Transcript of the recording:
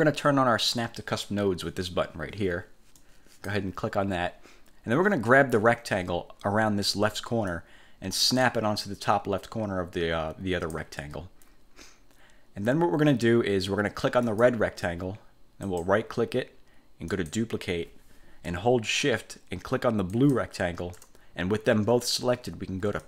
We're going to turn on our Snap to Custom Nodes with this button right here. Go ahead and click on that. And then we're going to grab the rectangle around this left corner and snap it onto the top left corner of the other rectangle. And then what we're going to do is we're going to click on the red rectangle, and we'll right click it and go to duplicate and hold shift and click on the blue rectangle, and with them both selected we can go to